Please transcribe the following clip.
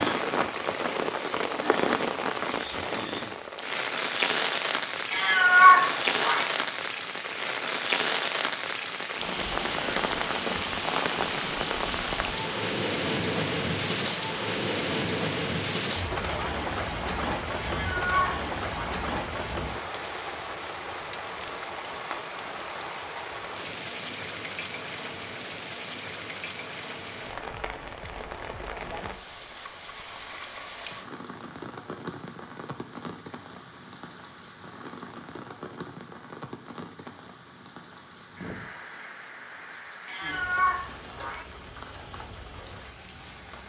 (no speech)